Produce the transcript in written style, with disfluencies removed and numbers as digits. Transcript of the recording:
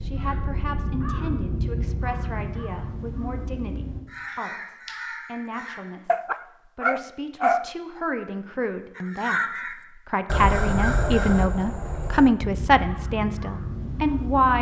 She had perhaps intended to express her idea with more dignity, art, and naturalness, but her speech was too hurried and crude. "And that?" cried Katerina Ivanovna, coming to a sudden standstill. "And why?"